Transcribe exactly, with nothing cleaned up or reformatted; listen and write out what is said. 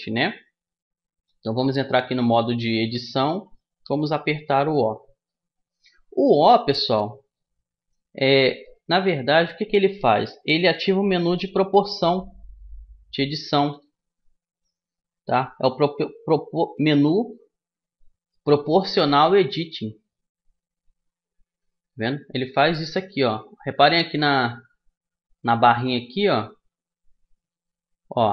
né? Então vamos entrar aqui no modo de edição, vamos apertar o O. O O, pessoal, é, na verdade, o que, que ele faz? Ele ativa o menu de proporção de edição. Tá? É o pro, pro, menu proporcional editing. Vendo? Ele faz isso aqui, ó. Reparem aqui na, na barrinha aqui, ó. Ó,